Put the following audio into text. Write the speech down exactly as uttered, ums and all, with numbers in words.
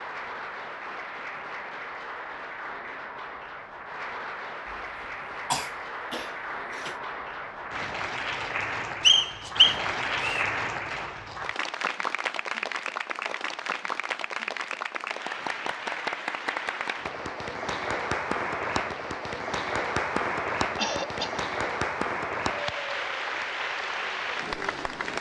(no speech)